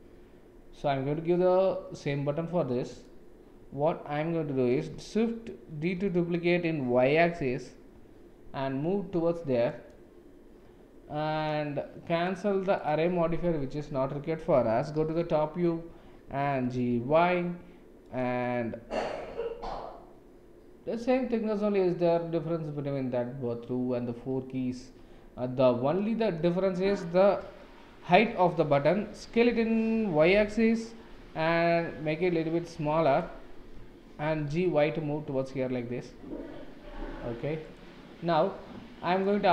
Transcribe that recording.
So I'm going to give the same button for this. What I'm going to do is shift D to duplicate in Y axis and move towards there, and cancel the array modifier which is not required for us. Go to the top view and GY, and the same thickness only. Is there difference between that both 2 and the 4 keys? Only the difference is the height of the button. Scale it in Y axis and make it a little bit smaller, and GY to move towards here like this. Okay, now I am going to